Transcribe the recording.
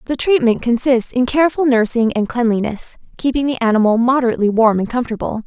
The treatment consists in careful nursing and cleanliness, keeping the animal moderately warm and comfortable.